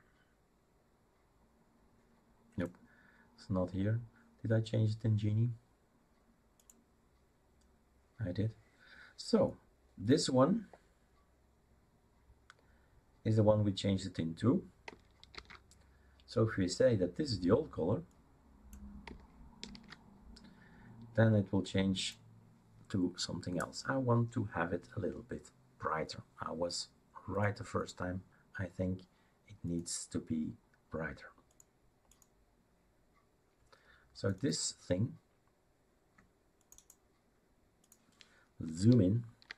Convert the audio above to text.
Nope, it's not here. Did I change it in Genie? I did. So this one is the one we changed it into. So if we say that this is the old color, then it will change to something else. I want to have it a little bit brighter. I was right the first time. I think it needs to be brighter. So this thing, zoom in,